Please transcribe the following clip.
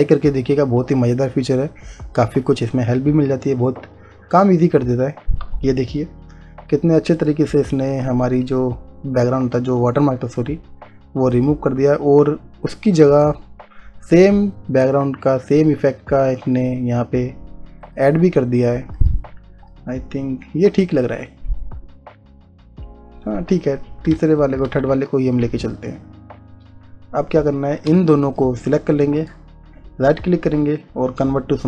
करके देखिएगा, बहुत ही मज़ेदार फीचर है। काफ़ी कुछ इसमें हेल्प भी मिल जाती है, बहुत काम इजी कर देता है। ये देखिए कितने अच्छे तरीके से इसने हमारी जो बैकग्राउंड था, जो वाटरमार्क था सॉरी, वो रिमूव कर दिया और उसकी जगह सेम बैकग्राउंड का सेम इफ़ेक्ट का इसने यहाँ पे ऐड भी कर दिया है। आई थिंक ये ठीक लग रहा है। हाँ ठीक है, तीसरे वाले को, थर्ड वाले को ही हम लेके चलते हैं। अब क्या करना है, इन दोनों को सिलेक्ट कर लेंगे, राइट क्लिक करेंगे और कन्वर्ट टू